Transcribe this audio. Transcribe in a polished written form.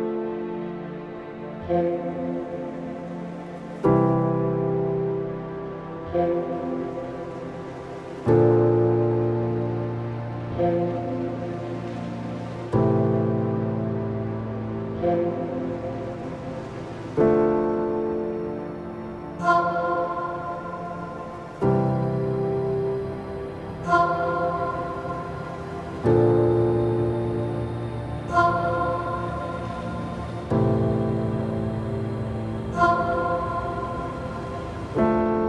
(no speech)